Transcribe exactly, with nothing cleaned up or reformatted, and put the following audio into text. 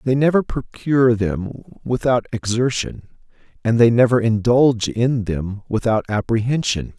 They never procure them without exertion, and they never indulge in them without apprehension.